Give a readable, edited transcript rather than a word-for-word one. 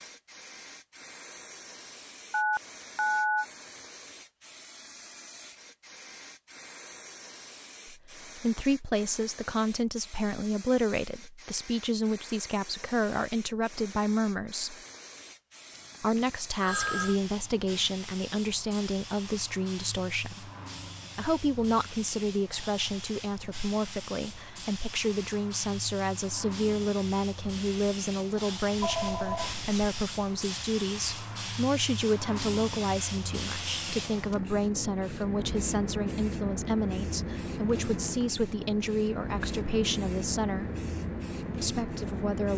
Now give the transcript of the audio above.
In 3 places, the content is apparently obliterated. The speeches in which these gaps occur are interrupted by murmurs. Our next task is the investigation and the understanding of this dream distortion. I hope you will not consider the expression too anthropomorphically and picture the dream censor as a severe little mannequin who lives in a little brain chamber and there performs his duties, nor should you attempt to localize him too much, to think of a brain center from which his censoring influence emanates and which would cease with the injury or extirpation of this center. Irrespective of whether a